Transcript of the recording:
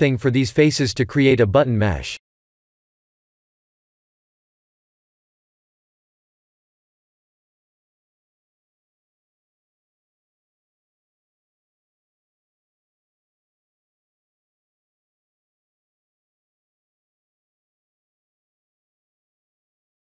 thing for these faces to create a button mesh.